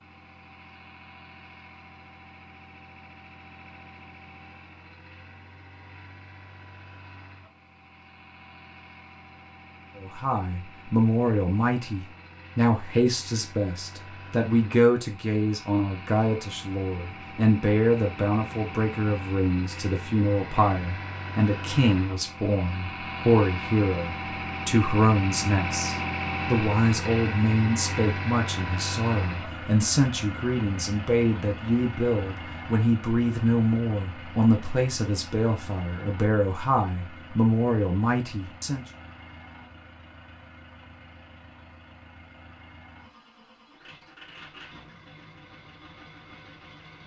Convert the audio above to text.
O high memorial mighty, now haste is best, that we go to gaze on our Geatish lord, and bear the bountiful breaker of rings to the funeral pyre. And a king was born, hoary hero, to Hrone's ness. The wise old man spake much in his sorrow, and sent you greetings, and bade that ye build, when he breathed no more, on the place of his balefire a barrow high, memorial mighty, sent.